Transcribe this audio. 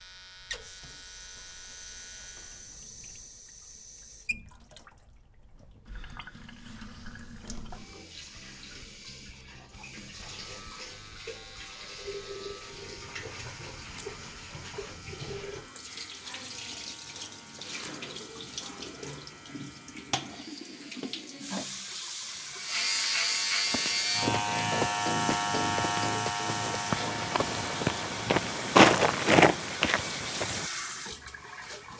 (no speech)